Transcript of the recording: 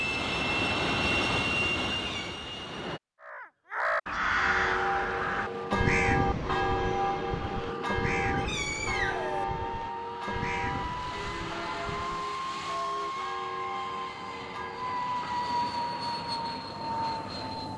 (no speech)